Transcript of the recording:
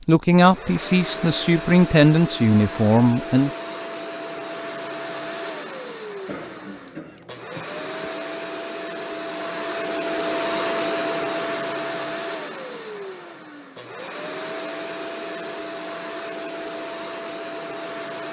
Looking up, he sees the superintendent's uniform and